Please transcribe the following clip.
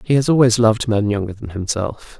He has always loved men younger than himself.